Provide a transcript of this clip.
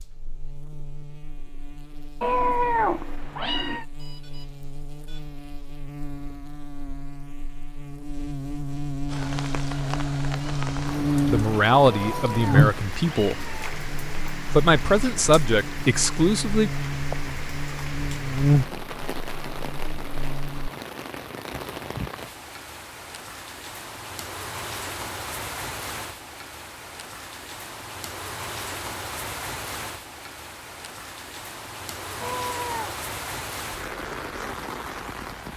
The morality of the American people. But my present subject exclusively